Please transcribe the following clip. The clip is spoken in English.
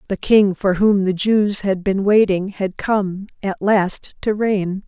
The king for whom the Jews had been waiting had come at last to reign.